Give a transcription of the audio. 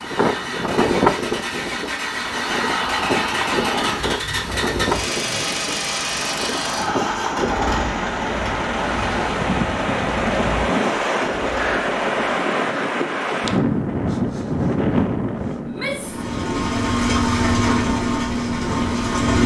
(no speech)